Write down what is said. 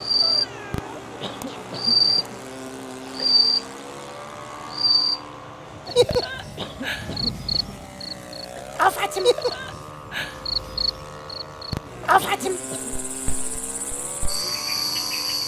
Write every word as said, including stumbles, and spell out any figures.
Auf Atem! Auf Atem!